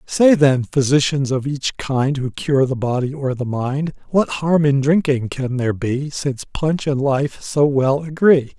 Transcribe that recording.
Say then, physicians of each kind who cure the body or the mind, what harm in drinking can there be, since punch and life so well agree?